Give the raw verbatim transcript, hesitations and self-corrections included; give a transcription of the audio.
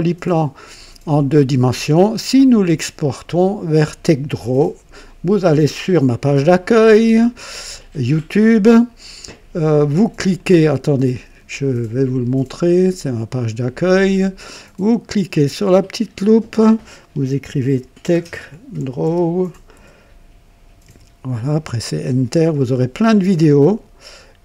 plan en deux dimensions. Si nous l'exportons vers TechDraw, vous allez sur ma page d'accueil, YouTube, euh, vous cliquez, attendez, je vais vous le montrer, c'est ma page d'accueil, vous cliquez sur la petite loupe, vous écrivez TechDraw, voilà, pressez Enter, vous aurez plein de vidéos,